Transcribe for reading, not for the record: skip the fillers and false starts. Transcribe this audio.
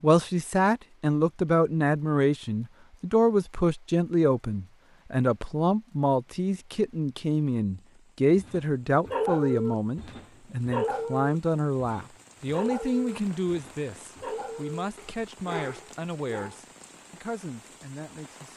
While she sat and looked about in admiration, the door was pushed gently open, and a plump Maltese kitten came in, gazed at her doubtfully a moment, and then climbed on her lap. The only thing we can do is this. We must catch Myers unawares. Cousins, and that makes us